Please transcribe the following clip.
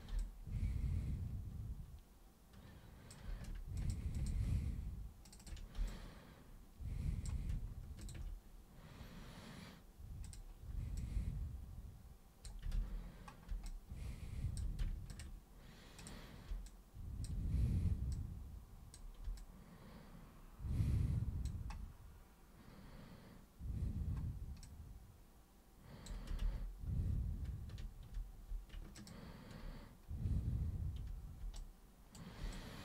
(no speech)